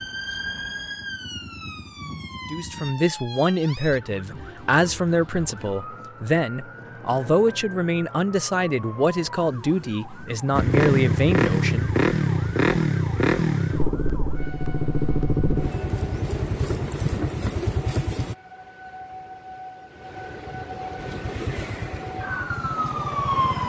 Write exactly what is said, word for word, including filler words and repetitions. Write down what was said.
Deduced from this one imperative, as from their principle, then, although it should remain undecided what is called duty is not merely a vain notion,